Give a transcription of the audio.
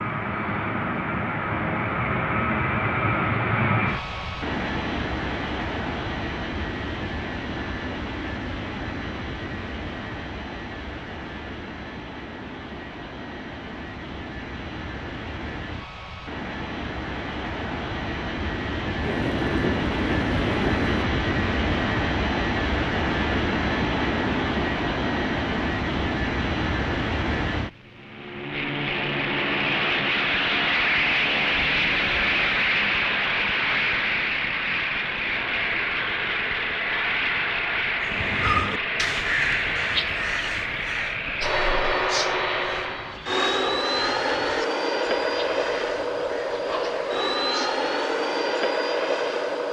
(no speech)